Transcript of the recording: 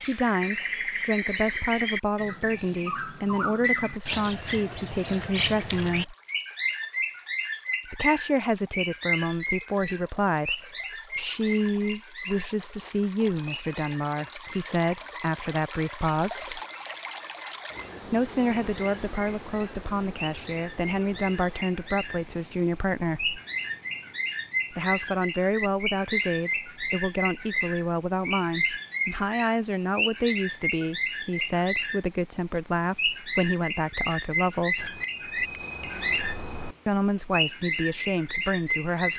He dined, drank the best part of a bottle of Burgundy, and then ordered a cup of strong tea to be taken to his dressing room. The cashier hesitated for a moment before he replied. "She wishes to see you, Mr. Dunbar," he said, after that brief pause. No sooner had the door of the parlour closed upon the cashier than Henry Dunbar turned abruptly to his junior partner. "The house got on very well without his aid. It will get on equally well without mine. My eyes are not what they used to be," he said, with a good-tempered laugh, when he went back to Arthur Lovell. "A gentleman's wife need be ashamed to bring to her husband."